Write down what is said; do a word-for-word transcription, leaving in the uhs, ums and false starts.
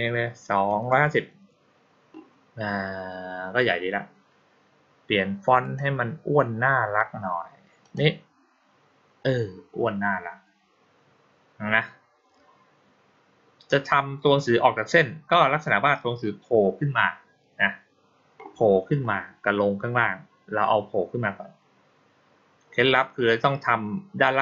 เองเลยสองร้อยห้าสิบอ่าก็ใหญ่ดีละเปลี่ยนฟอนต์ให้มันอ้วนน่ารักหน่อยนี่เอออ้วนน่ารักนะจะทำตัวหนังสือออกจากเส้นก็ลักษณะว่าตัวหนังสือโผล่ขึ้นมานะโผล่ขึ้นมากระลงข้างล่างเราเอาโผล่ขึ้นมาก่อนเคล็ดลับคือต้องทำด้าน